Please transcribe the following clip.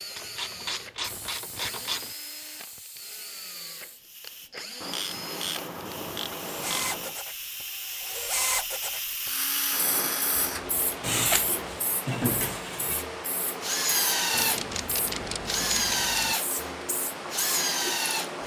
(no speech)